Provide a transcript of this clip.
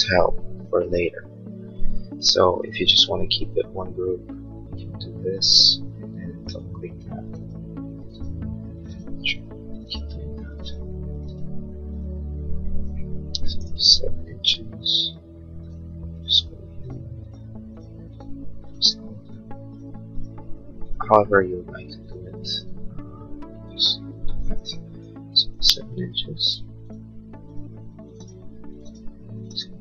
help for later. So if you just want to keep it one group, you can do this and then double click that. Keep doing that. So 7 inches. Just go here. However you would like to do it. Just do that. So 7 inches.